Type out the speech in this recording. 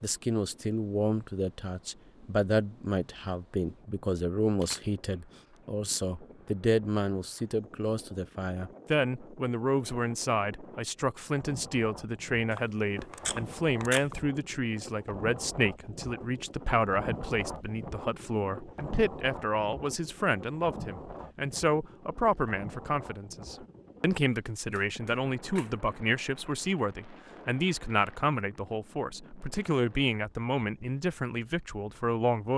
The skin was still warm to the touch, but that might have been because the room was heated. Also, the dead man was seated close to the fire. Then, when the rogues were inside, I struck flint and steel to the train I had laid, and flame ran through the trees like a red snake until it reached the powder I had placed beneath the hut floor. And Pitt, after all, was his friend and loved him, and so a proper man for confidences. Then came the consideration that only 2 of the buccaneer ships were seaworthy, and these could not accommodate the whole force, particularly being at the moment indifferently victualled for a long voyage.